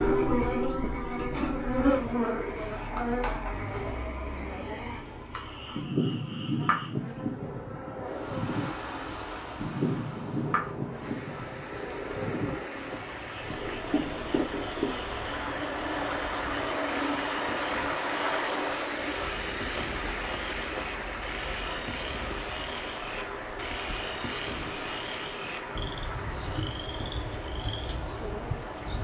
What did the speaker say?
(no speech)